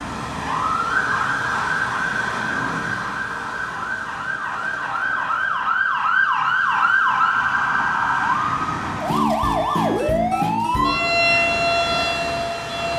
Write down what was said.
(no speech)